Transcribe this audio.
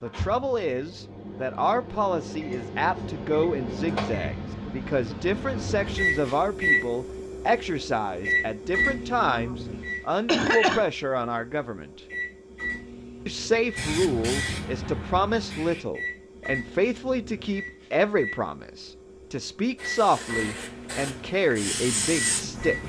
The trouble is that our policy is apt to go in zigzags because different sections of our people exercise at different times unequal pressure on our government. Safe rule is to promise little and faithfully to keep every promise, to speak softly and carry a big stick.